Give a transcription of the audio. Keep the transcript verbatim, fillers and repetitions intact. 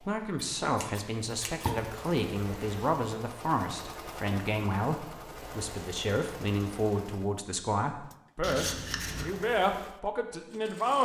Clark himself has been suspected of colleaguing with these robbers of the forest, friend Gainwell, whispered the sheriff, leaning forward towards the squire. First, you bear pocket in advance.